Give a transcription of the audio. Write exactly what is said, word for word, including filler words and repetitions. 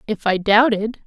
If I doubted,